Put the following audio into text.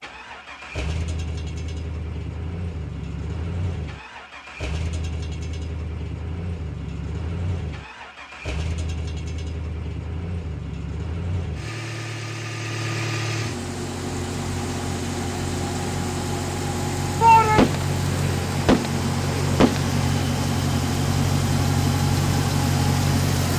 (no speech)